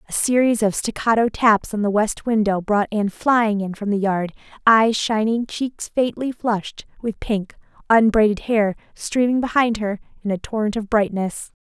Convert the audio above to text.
A series of staccato taps on the west window brought Anne flying in from the yard, eyes shining, cheeks faintly flushed with pink, unbraided hair streaming behind her in a torrent of brightness.